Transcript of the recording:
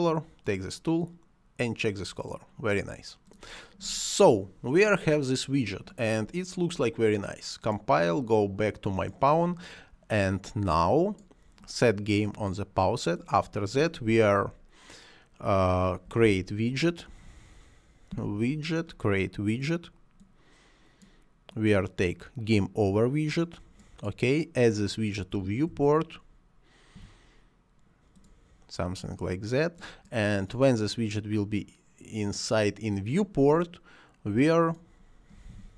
color, take this tool and check this color. Very nice. So we have this widget and it looks like very nice. Compile, go back to my pawn, and now set game on the pause set. After that we are create widget, create widget. We are take game over widget. Okay, add this widget to viewport, something like that. And when this widget will be inside in viewport, we are